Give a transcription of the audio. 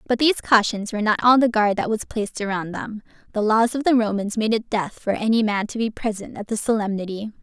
But these cautions were not all the guard that was placed around them. The laws of the Romans made it death for any man to be present at the solemnity.